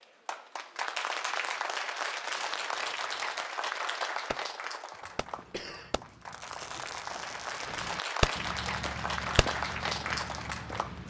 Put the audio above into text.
(no speech)